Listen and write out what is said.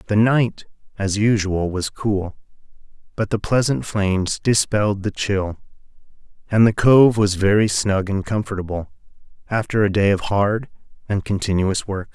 The night, as usual, was cool, but the pleasant flames dispelled the chill, and the cove was very snug and comfortable after a day of hard and continuous work.